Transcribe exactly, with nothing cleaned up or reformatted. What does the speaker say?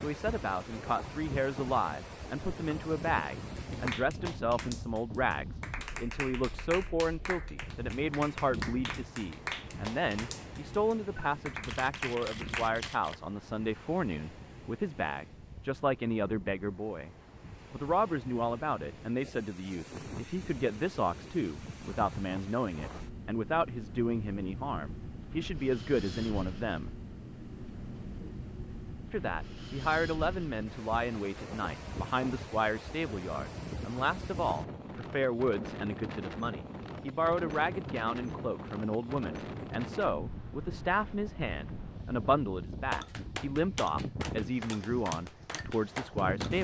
So he set about and caught three hares alive, and put them into a bag, and dressed himself in some old rags, until he looked so poor and filthy that it made one's heart bleed to see, and then he stole into the passage at the back door of the Squire's house on the Sunday forenoon, with his bag, just like any other beggar boy. But the robbers knew all about it, and they said to the youth, if he could get this ox too, without the man's knowing it, and without his doing him any harm, he should be as good as any one of them. After that, he hired eleven men to lie in wait at night, behind the squire's stable yard, and last of all, for fair woods and a good bit of money, he borrowed a ragged gown and cloak from an old woman, and so, with a staff in his hand, and a bundle at his back, he limped off, as evening drew on, towards the squire's stable.